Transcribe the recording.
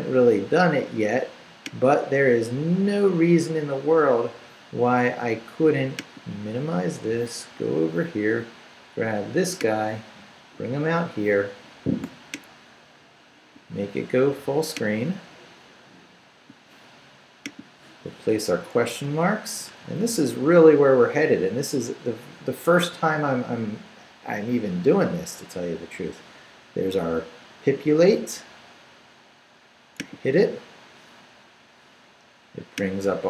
really done it yet, but there is no reason in the world why I couldn't minimize this, go over here, grab this guy, bring him out here, make it go full screen, replace our question marks, and this is really where we're headed, and this is the first time I'm even doing this, to tell you the truth. There's our pipulate, hit it, it brings up